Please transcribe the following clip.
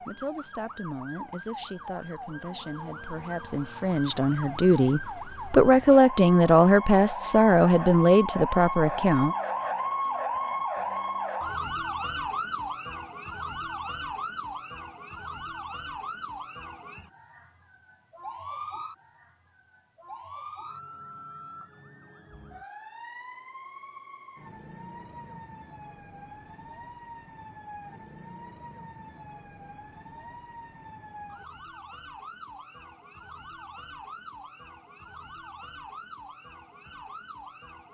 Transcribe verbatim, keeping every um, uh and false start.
Matilda stopped a moment, as if she thought her confession had perhaps infringed on her duty, but recollecting that all her past sorrow had been laid to the proper account,